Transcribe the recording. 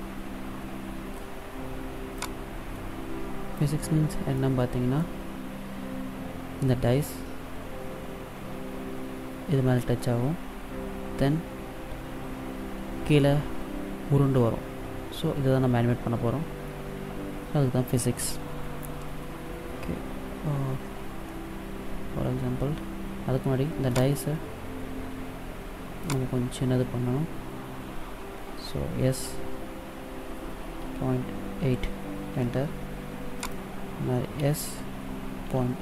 Physics means என்ன பார்த்தீங்கன்னா இந்த டைஸ் இது மேலே டச் ஆகும், தென் கீழே உருண்டு வரும். ஸோ இதை தான் நம்ம அனிமேட் பண்ண போகிறோம். ஸோ அதுக்கு தான் ஃபிசிக்ஸ். ஓகே, ஃபார் எக்ஸாம்பிள் அதுக்கு முன்னாடி இந்த டைஸை நம்ம கொஞ்சம் சின்னது பண்ணணும். So S.8 enter, S.8